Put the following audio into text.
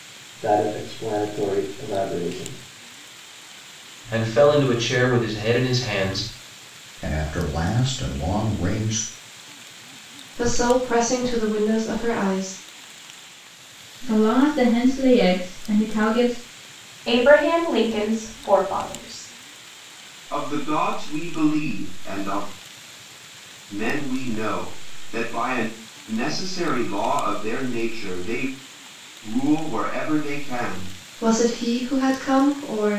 that of explanatory elaboration. And fell into a chair with his head in his hands. And after last and long range, the soul pressing to the windows of her eyes. So long as the hens lay eggs and the cow gives Abraham Lincoln's forefathers. Of the gods we believe and of men we know that by a necessary law of their nature they rule wherever they can. Was it he who had come, or